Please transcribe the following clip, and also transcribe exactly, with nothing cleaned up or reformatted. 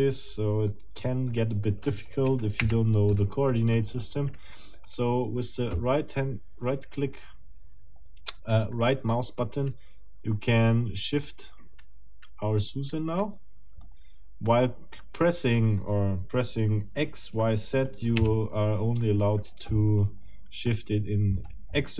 so it can get a bit difficult if you don't know the coordinate system. So with the right hand right click uh, right mouse button, you can shift our SUSE now. While pressing or pressing X, Y, Z, you are only allowed to shift it in X